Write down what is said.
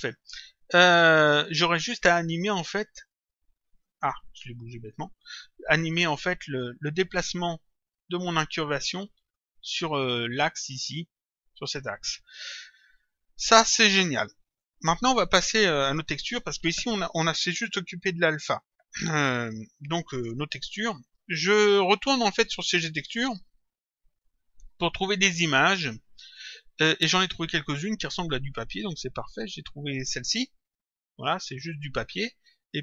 fait. J'aurais juste à animer en fait. Ah, je l'ai bougé bêtement. Animer en fait le déplacement de mon incurvation sur l'axe ici, sur cet axe. Ça c'est génial. Maintenant on va passer à nos textures parce que ici on s'est juste occupé de l'alpha. Donc nos textures. Je retourne en fait sur CG Texture pour trouver des images. Et j'en ai trouvé quelques-unes qui ressemblent à du papier, donc c'est parfait. J'ai trouvé celle-ci. Voilà, c'est juste du papier. Et